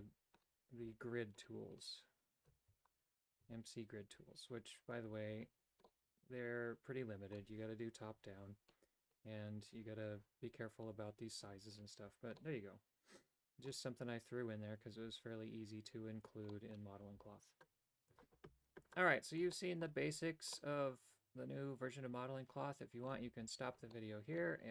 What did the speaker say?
the grid tools, MC grid tools, which, by the way, they're pretty limited. You got to do top down, and you got to be careful about these sizes and stuff, but there you go. Just something I threw in there because it was fairly easy to include in Modeling Cloth. Alright, so you've seen the basics of the new version of Modeling Cloth. If you want, you can stop the video here